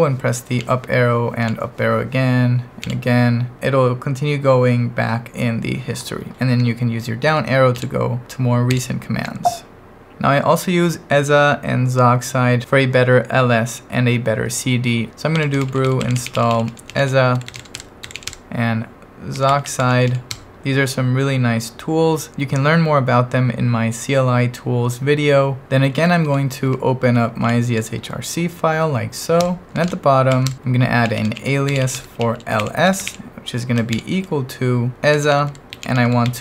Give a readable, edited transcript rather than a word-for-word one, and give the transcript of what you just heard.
and press the up arrow and up arrow again and again, it'll continue going back in the history. And then you can use your down arrow to go to more recent commands. Now I also use Eza and Zogside for a better ls and a better cd. So I'm going to do brew install Eza and Zogside. These are some really nice tools. You can learn more about them in my CLI tools video. Then again, I'm going to open up my ZSHRC file like so. And at the bottom, I'm going to add an alias for ls, which is going to be equal to Eza. And I want